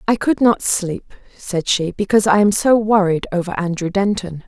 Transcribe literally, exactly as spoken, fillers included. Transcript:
"I could not sleep," said she, "because I am so worried over Andrew Denton."